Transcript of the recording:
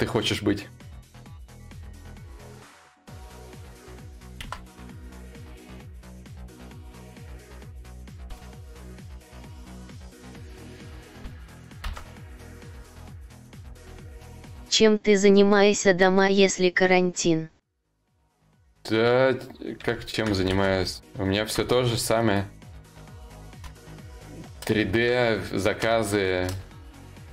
ты хочешь быть? Чем ты занимаешься дома, если карантин? Да, чем занимаюсь? У меня все то же самое. 3D, заказы,